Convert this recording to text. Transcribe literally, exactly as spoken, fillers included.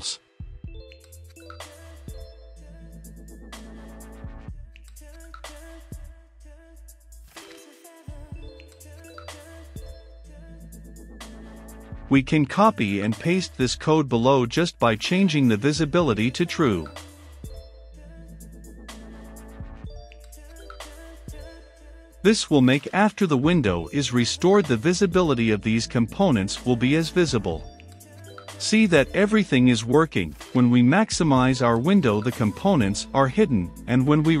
We can copy and paste this code below just by changing the visibility to true. This will make after the window is restored the visibility of these components will be as visible. See that everything is working. When we maximize our window the components are hidden, and when we